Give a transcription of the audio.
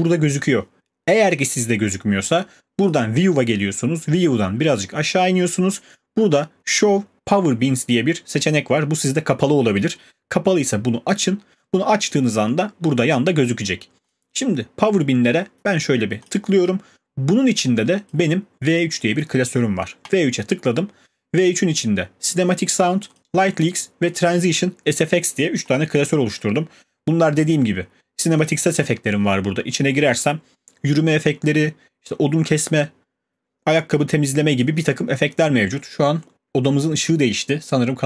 burada gözüküyor. Eğer ki sizde gözükmüyorsa buradan View'a geliyorsunuz. View'dan birazcık aşağı iniyorsunuz. Burada Show Power Bins diye bir seçenek var. Bu sizde kapalı olabilir. Kapalıysa bunu açın. Bunu açtığınız anda burada yanda gözükecek. Şimdi Power Bin'lere ben şöyle bir tıklıyorum. Bunun içinde de benim V3 diye bir klasörüm var. V3'e tıkladım. V3'ün içinde Cinematic Sound, Light Leaks ve Transition SFX diye 3 tane klasör oluşturdum. Bunlar dediğim gibi sinematik ses efektlerim var burada. İçine girersem yürüme efektleri, işte odun kesme, ayakkabı temizleme gibi bir takım efektler mevcut. Şu an odamızın ışığı değişti. Sanırım